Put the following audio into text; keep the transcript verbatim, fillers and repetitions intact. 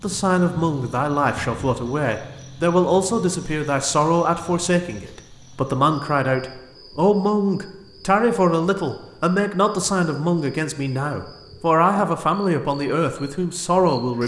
The sign of Mung thy life shall float away. There will also disappear thy sorrow at forsaking it. But the man cried out, O Mung, tarry for a little, and make not the sign of Mung against me now, for I have a family upon the earth with whom sorrow will